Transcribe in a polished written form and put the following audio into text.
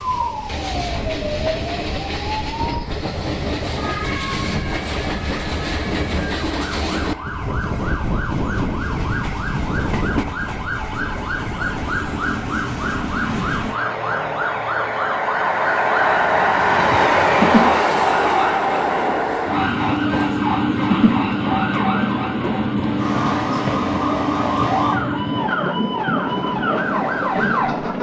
(no speech)